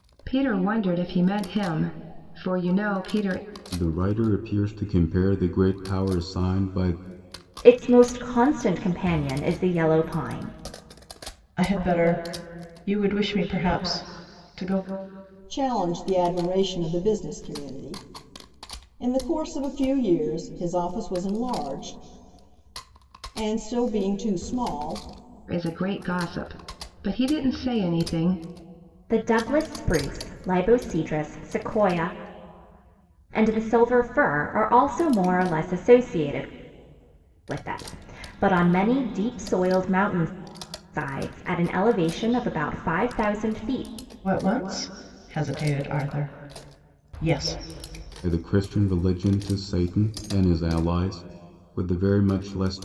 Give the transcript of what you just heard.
Peter wondered if he meant him, for you know Peter... The writer appears to compare the great power assigned by... Its most constant companion is the yellow pine. I had better... You would wish me, perhaps, to go... Challenged the admiration of the business community. In the course of a few years, his office was enlarged, and still being too small... Is a great gossip, but he didn't say anything. The Douglas spruce, Libocedrus, sequoia, and the silver fir are also more or less associated with them, but on many deep-soiled mountainsides at an elevation of about 5,000 feet. What once? Hesitated Arthur. Yes. The Christian religion to Satan and his allies, with the very much less